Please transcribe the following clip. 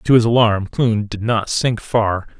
To his alarm, Clune did not sink far,